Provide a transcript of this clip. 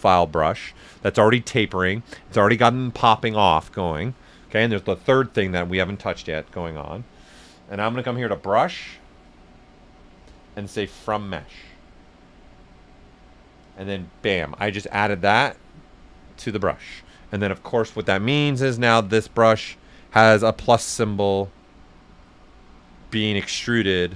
file brush that's already tapering. It's already gotten popping off going. Okay, and there's the third thing that we haven't touched yet going on. And I'm going to come here to brush and say from mesh. And then bam, I just added that to the brush. And then of course what that means is now this brush has a plus symbol being extruded